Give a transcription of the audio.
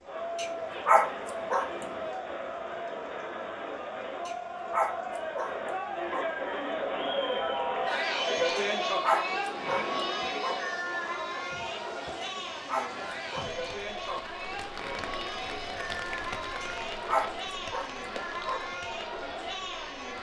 (no speech)